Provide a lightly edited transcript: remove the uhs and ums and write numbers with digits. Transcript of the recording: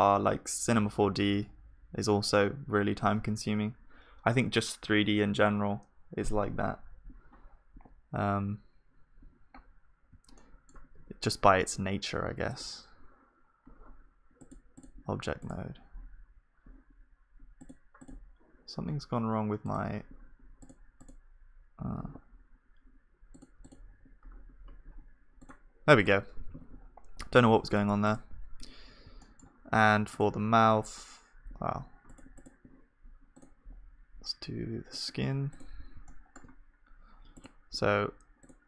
like Cinema 4D is also really time consuming. I think just 3D in general is like that. Just by its nature, I guess. Object mode. Something's gone wrong with my... There we go. Don't know what was going on there. And for the mouth, wow. Let's do the skin. So